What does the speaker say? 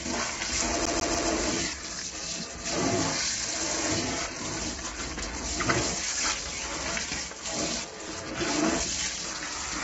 (no speech)